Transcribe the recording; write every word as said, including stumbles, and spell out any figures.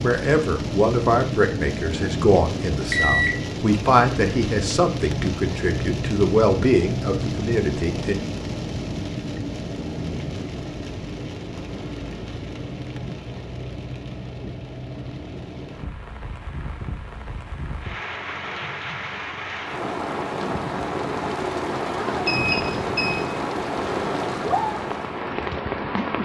Wherever one of our brickmakers has gone in the South, we find that he has something to contribute to the well-being of the community.